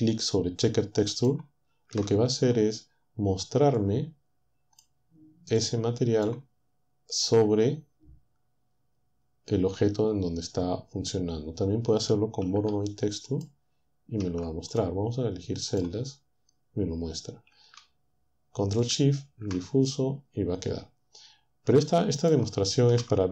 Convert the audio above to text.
clic sobre Checker Texture, lo que va a hacer es mostrarme ese material sobre el objeto en donde está funcionando. También puedo hacerlo con Voronoi Texture y me lo va a mostrar. Vamos a elegir celdas, me lo muestra. Control Shift, difuso y va a quedar. Pero esta demostración es para